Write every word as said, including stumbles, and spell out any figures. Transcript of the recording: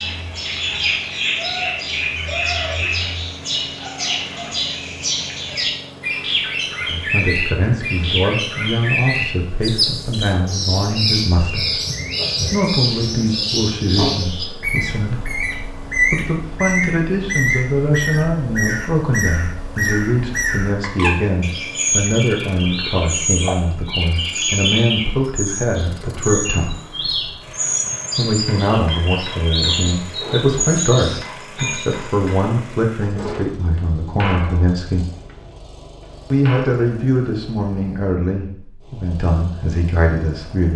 Under Kerensky, Dorf, a young officer paced up and down, gnawing his mustache. Nothing with these Bolshevism, he said. But the fine traditions of the Russian army are broken down. As we reached the Nevsky again, another armed car came around the corner, and a man poked his head at the turret top. When we came out on the Warsaw again, it was quite dark, except for one flickering streetlight on the corner of the Nevsky. We had a review this morning early, he went on as he guided us through